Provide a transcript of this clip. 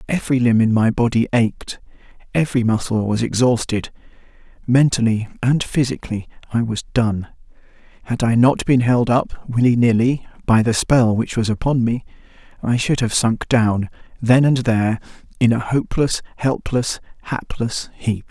Every limb in my body ached. Every muscle was exhausted. Mentally and physically I was done. Had I not been held up, willy-nilly, by the spell which was upon me, I should have sunk down, then and there, in a hopeless, helpless, hapless heap.